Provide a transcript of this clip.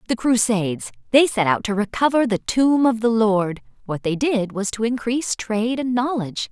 The Crusades, they set out to recover the tomb of the Lord. What they did was to increase trade and knowledge.